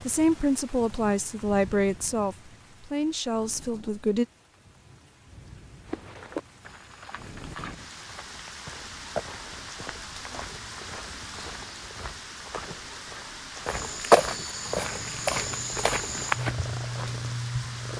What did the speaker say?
The same principle applies to the library itself. Plain shelves filled with good